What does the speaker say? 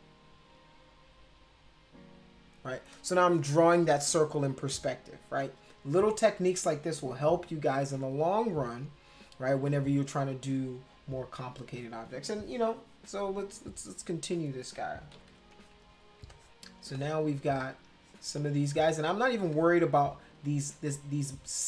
Right? So now I'm drawing that circle in perspective, right? Little techniques like this will help you guys in the long run, right? Whenever you're trying to do more complicated objects. And, you know, so let's continue this guy. So now we've got some of these guys, and I'm not even worried about these